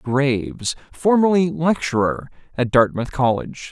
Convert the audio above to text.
Graves, formerly lecturer at Dartmouth College.